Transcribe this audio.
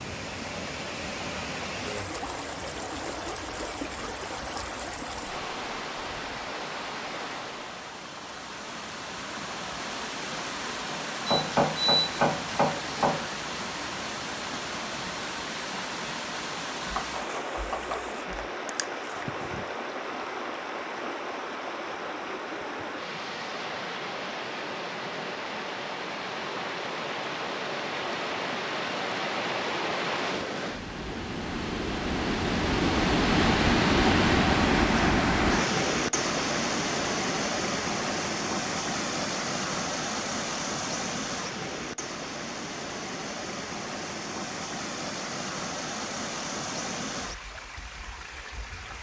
(no speech)